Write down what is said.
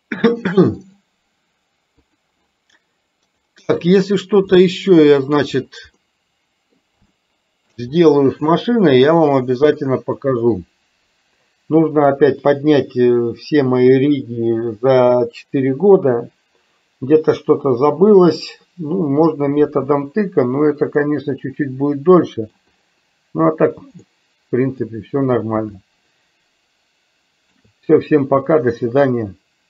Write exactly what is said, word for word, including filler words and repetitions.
Так, если что-то еще я, значит, сделаю с машиной, я вам обязательно покажу. Нужно опять поднять все мои риги за четыре года. Где-то что-то забылось. Ну, можно методом тыка, но это, конечно, чуть-чуть будет дольше. Ну, а так, в принципе, все нормально. Все, всем пока, до свидания.